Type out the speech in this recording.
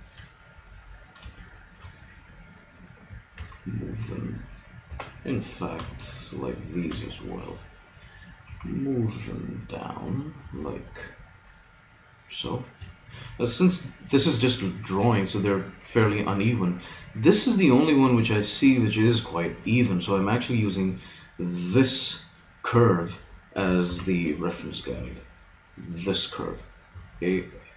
Move them. In fact, like these as well. Move them down, like so. Since this is just a drawing, so they're fairly uneven, this is the only one which I see which is quite even, so I'm actually using this curve as the reference guide. This curve. Okay,